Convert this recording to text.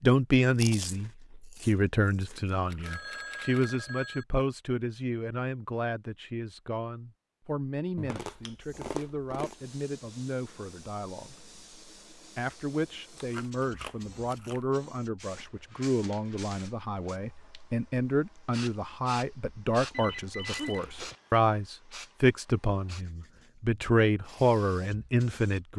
"Don't be uneasy," he returned to Nanya. "She was as much opposed to it as you, and I am glad that she is gone." For many minutes the intricacy of the route admitted of no further dialogue, after which they emerged from the broad border of underbrush which grew along the line of the highway and entered under the high but dark arches of the forest. Her eyes, fixed upon him, betrayed horror and infinite